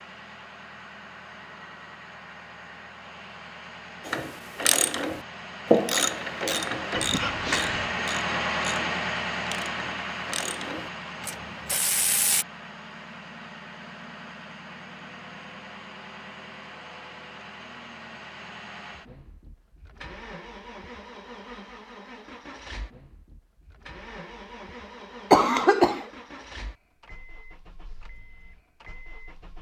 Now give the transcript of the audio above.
(no speech)